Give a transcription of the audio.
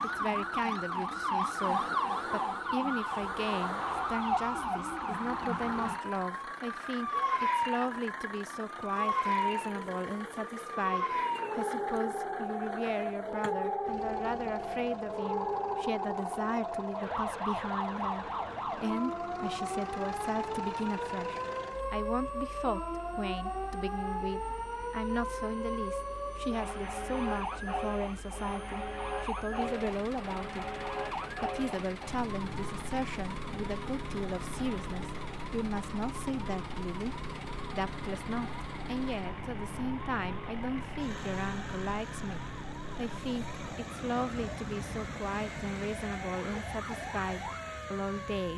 It's very kind of you to say so, but even if I gain, stern justice is not what I must love. I think it's lovely to be so quiet and reasonable and satisfied. I suppose you revere your brother and are rather afraid of him. She had a desire to leave the past behind her, and, as she said to herself, to begin afresh. I won't be thought, Wayne, to begin with. I'm not so in the least. She has lived so much in foreign society. She told Isabel all about it. But Isabel challenged this assertion with a good deal of seriousness. You must not say that, Lily. Doubtless not. And yet, at the same time, I don't think your uncle likes me. I think it's lovely to be so quiet and reasonable and satisfied all day.